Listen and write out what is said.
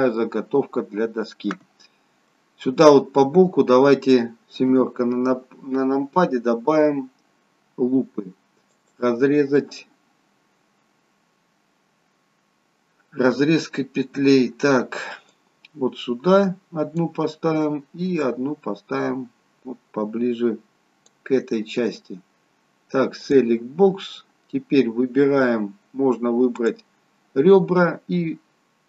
Заготовка для доски. Сюда вот по боку давайте семерка на нампаде добавим лупы. Разрезать разрезкой петлей. Так, вот сюда одну поставим и одну поставим вот поближе к этой части. Так, Select Box. Теперь выбираем, можно выбрать ребра и